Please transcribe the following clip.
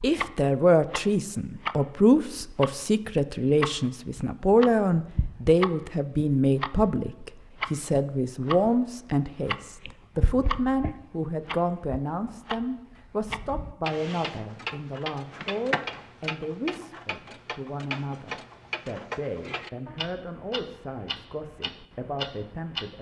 If there were treason or proofs of secret relations with Napoleon, they would have been made public, he said with warmth and haste. The footman who had gone to announce them was stopped by another in the large hall, and they whispered to one another that they had heard on all sides gossip about the attempted